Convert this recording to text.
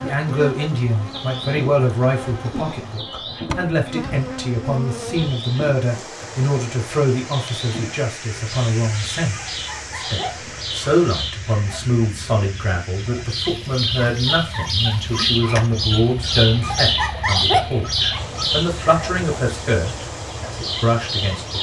Anglo-Indian might very well have rifled the pocketbook and left it empty upon the scene of the murder in order to throw the officers of justice upon a wrong scent. So light upon the smooth solid gravel that the footman heard nothing until she was on the broad stone step under the porch, and the fluttering of her skirt, as it brushed against the